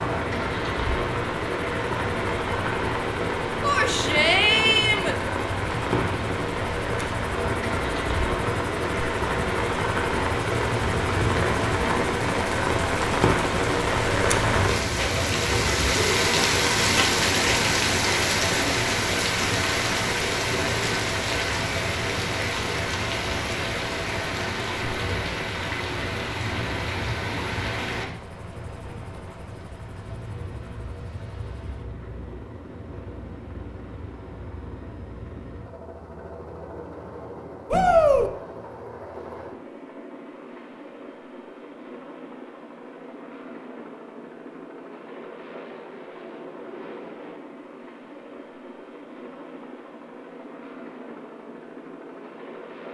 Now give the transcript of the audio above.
For shame!